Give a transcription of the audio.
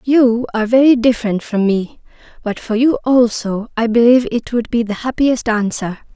You are very different from me, but for you also I believe it would be the happiest answer.